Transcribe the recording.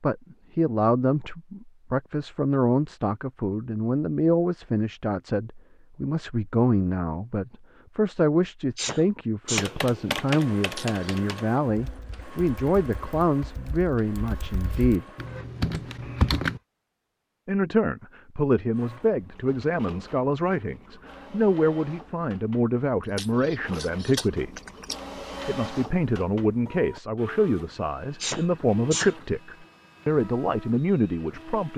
but he allowed them to breakfast from their own stock of food, and when the meal was finished, Dot said, "We must be going now, but first I wish to thank you for the pleasant time we have had in your valley. We enjoyed the clowns very much indeed." In return, Politian was begged to examine Scala's writings. Nowhere would he find a more devout admiration of antiquity. "It must be painted on a wooden case. I will show you the size, in the form of a triptych. Very delight in immunity which prompted